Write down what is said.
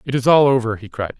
"It is all over," he cried.